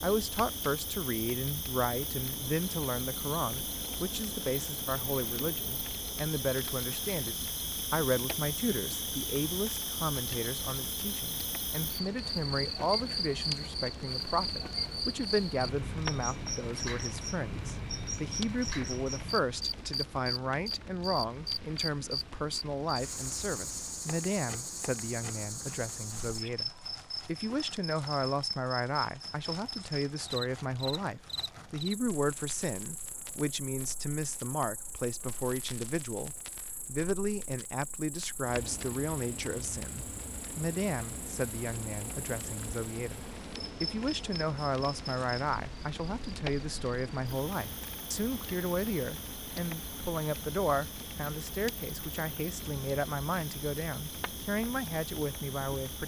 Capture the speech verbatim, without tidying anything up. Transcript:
I was taught first to read and write and then to learn the Quran, which is the basis of our holy religion, and the better to understand it, I read with my tutors, the ablest commentators on its teachings, and committed to memory all the traditions respecting the Prophet, which have been gathered from the mouth of those who were his friends. The Hebrew people were the first to define right and wrong in terms of personal life and service. "Madame," said the young man, addressing Zobeida, "if you wish to know how I lost my right eye, I shall have to tell you the story of my whole life. The Hebrew word for sin, which means to miss the mark placed before each individual, vividly and aptly describes the real nature of sin." "Madame," said the young man, addressing Zobeida, "if you wish to know how I lost my right eye, I shall have to tell you the story of my whole life. Soon cleared away the earth, and, pulling up the door, found a staircase which I hastily made up my mind to go down, carrying my hatchet with me by way of protection.